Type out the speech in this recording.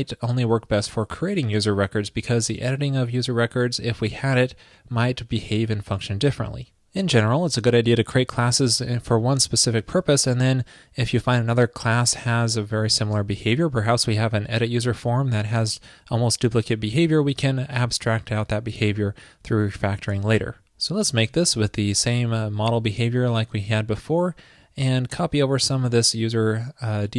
only work best for creating user records because the editing of user records, if we had it, might behave and function differently. In general, it's a good idea to create classes for one specific purpose, and then if you find another class has a very similar behavior, perhaps we have an edit user form that has almost duplicate behavior, we can abstract out that behavior through refactoring later. So let's make this with the same model behavior like we had before and copy over some of this user